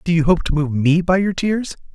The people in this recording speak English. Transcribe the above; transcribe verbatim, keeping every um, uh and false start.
Do you hope to move me by your tears?